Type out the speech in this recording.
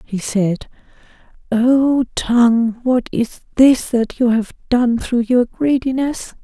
he said. "Oh, tongue, what is this that you have done through your greediness?